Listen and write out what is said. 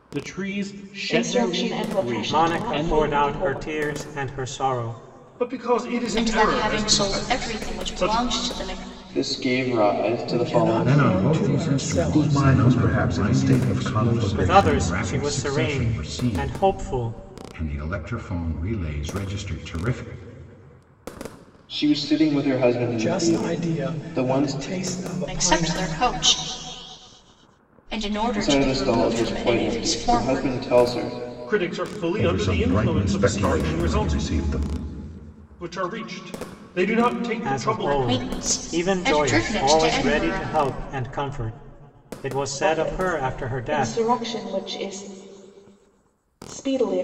The trees shed their leaves. Monica poured out her tears and her sorrow. But because it is in terror, having sold everything which belongs to them. This gave rise to the following. Then on both these instruments, whose mind was perhaps in a state of conflagration. With others, she was serene and hopeful. And the electrophone relays registered terrific. She was sitting with her husband in the field, idea, the ones taste of except their coach. And in order to remove from any of his former, her husband tells her, critics are fully under the influence of seeing results, which are reached. They do not take the trouble. Even joyous, always ready to help and comfort. It was said of her after her death. Insurrection which is speedily